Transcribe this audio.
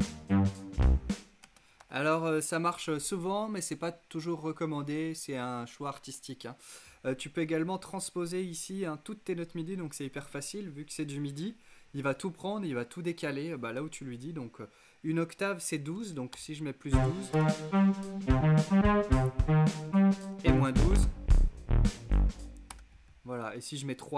Alors ça marche souvent, mais c'est pas toujours recommandé, c'est un choix artistique, hein. Tu peux également transposer ici toutes tes notes MIDI, donc c'est hyper facile, vu que c'est du MIDI, il va tout prendre, il va tout décaler là où tu lui dis. Donc une octave c'est 12, donc si je mets plus 12, et moins 12, voilà, et si je mets 3,